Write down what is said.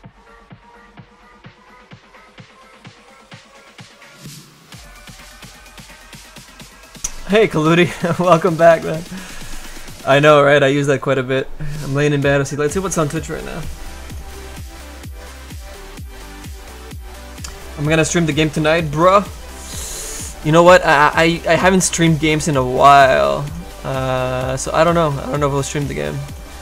Hey, Kaludi, welcome back, man. I know, right? I use that quite a bit. I'm laying in bed. Let's see what's on Twitch right now. I'm gonna stream the game tonight, bro. You know what? I haven't streamed games in a while, so I don't know. I don't know if we'll stream the game.